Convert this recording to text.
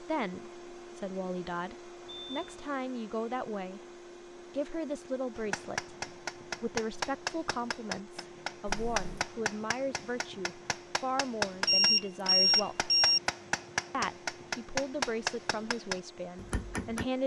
"Then," said Wally Dodd, "next time you go that way, give her this little bracelet, with the respectful compliments of one who admires virtue far more than he desires wealth." At that, he pulled the bracelet from his waistband and handed